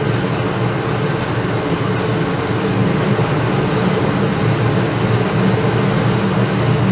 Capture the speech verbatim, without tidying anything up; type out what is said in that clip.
(no speech)